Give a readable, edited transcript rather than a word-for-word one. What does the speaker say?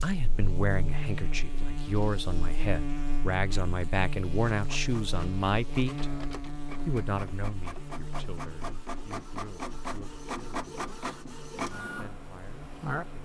I had been wearing a handkerchief like yours on my head, rags on my back, and worn-out shoes on my feet. You would not have known me, you children. All right.